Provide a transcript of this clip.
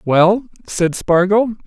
"Well," said Spargo,